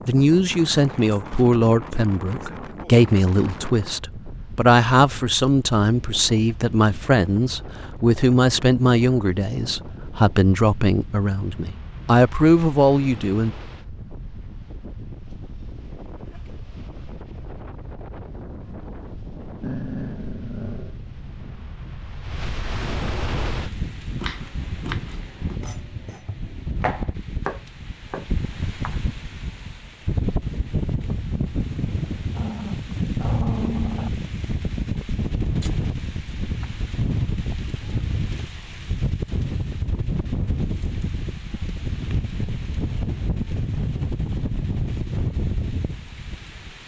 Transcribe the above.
The news you sent me of poor Lord Pembroke gave me a little twist, but I have for some time perceived that my friends, with whom I spent my younger days, have been dropping around me. I approve of all you do and